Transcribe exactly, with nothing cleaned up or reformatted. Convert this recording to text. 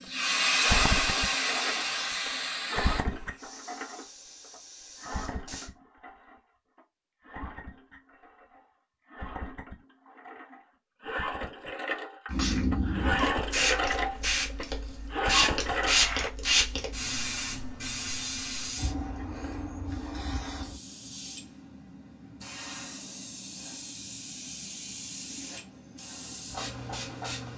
(no speech)